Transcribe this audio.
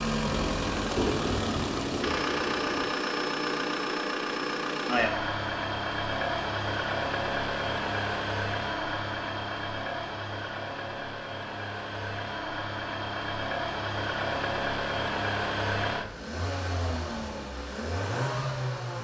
Ayan.